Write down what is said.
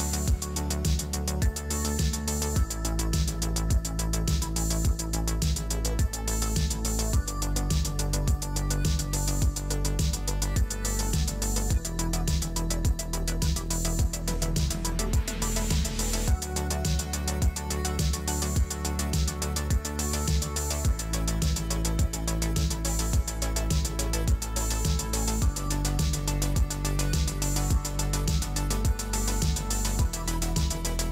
(no speech)